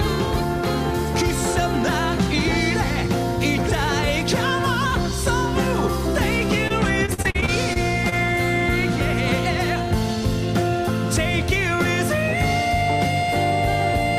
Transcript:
(no speech)